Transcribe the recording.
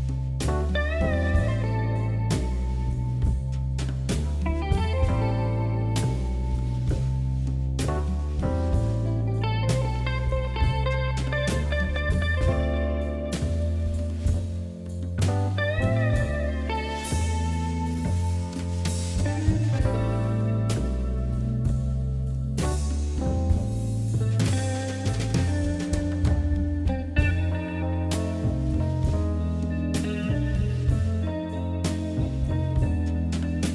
(no speech)